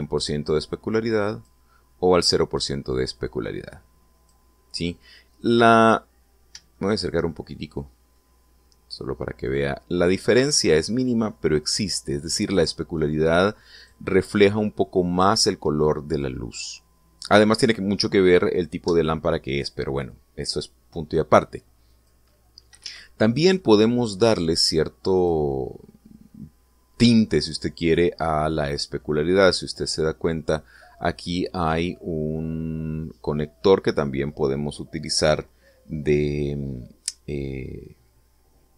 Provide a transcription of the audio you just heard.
100% de especularidad o al 0% de especularidad. ¿Sí? Me voy a acercar un poquitico, solo para que vea. La diferencia es mínima, pero existe. Es decir, la especularidad refleja un poco más el color de la luz. Además, tiene mucho que ver el tipo de lámpara que es, pero bueno, eso es punto y aparte. También podemos darle cierto tinte, si usted quiere, a la especularidad. Si usted se da cuenta, aquí hay un conector que también podemos utilizar de